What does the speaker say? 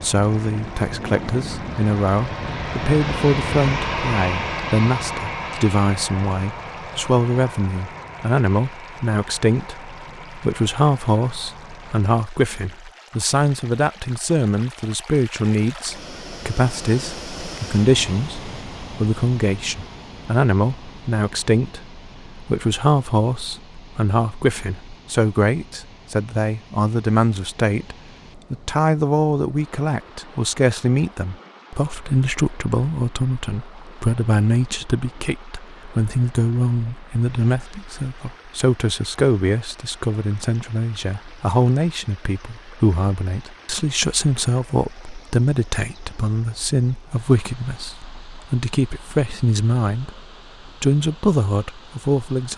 So the tax collectors, in a row, appeared before the throne to pray their master to devise some way to swell the revenue. An animal, now extinct, which was half horse and half griffin. The science of adapting sermons to the spiritual needs, capacities, and conditions of the congregation. An animal, now extinct, which was half horse and half griffin. So great, said they, are the demands of state, the tithe of all that we collect will scarcely meet them. Puffed, indestructible automaton, bred by nature to be kicked when things go wrong in the domestic circle. So to Soscobius discovered in Central Asia a whole nation of people who hibernate. He shuts himself up to meditate upon the sin of wickedness, and to keep it fresh in his mind, joins a brotherhood of awful examples.